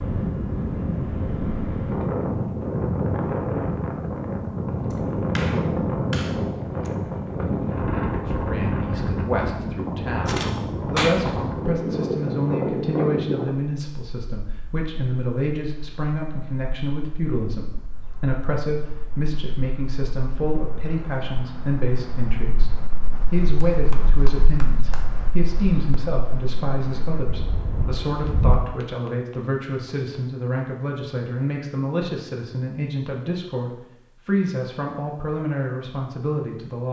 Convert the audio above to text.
Ran east and west through town. The West present system is only a continuation of the municipal system, which, in the Middle Ages, sprang up in connection with feudalism, an oppressive, mischief-making system full of petty passions and base intrigues. He is wedded to his opinions. He esteems himself and despises others, the sort of thought which elevates the virtuous citizen to the rank of legislator and makes the malicious citizen an agent of discord, frees us from all preliminary responsibility to the law.